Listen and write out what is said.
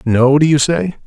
No, do you say?